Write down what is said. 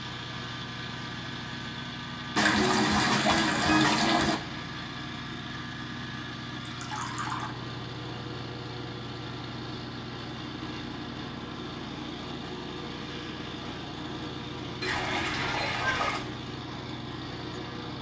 (no speech)